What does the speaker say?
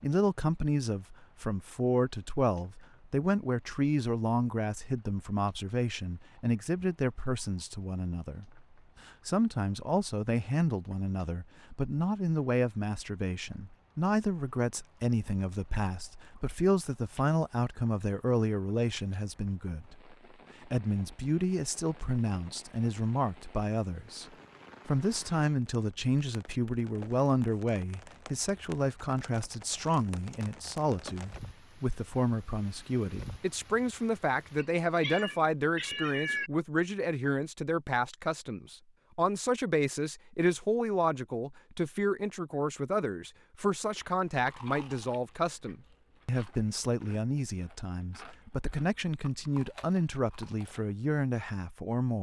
In little companies of from 4 to 12, they went where trees or long grass hid them from observation, and exhibited their persons to one another. Sometimes also they handled one another, but not in the way of masturbation. Neither regrets anything of the past, but feels that the final outcome of their earlier relation has been good. Edmund's beauty is still pronounced and is remarked by others. From this time until the changes of puberty were well underway, his sexual life contrasted strongly in its solitude with the former promiscuity. It springs from the fact that they have identified their experience with rigid adherence to their past customs. On such a basis, it is wholly logical to fear intercourse with others, for such contact might dissolve custom. They have been slightly uneasy at times, but the connection continued uninterruptedly for a year and a half or more.